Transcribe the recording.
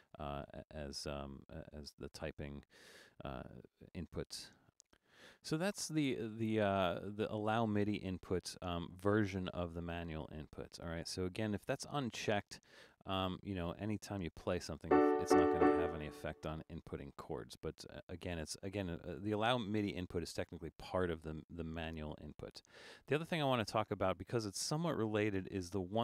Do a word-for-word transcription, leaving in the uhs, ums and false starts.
uh, as um, as the typing uh, input. So that's the the uh, the allow MIDI input um, version of the manual input. All right. So again, if that's unchecked, um, you know, anytime you play something, it's not going to have any effect on inputting chords. But uh, again, it's again uh, the allow MIDI input is technically part of the the manual input. The other thing I want to talk about, because it's somewhat related, is the one.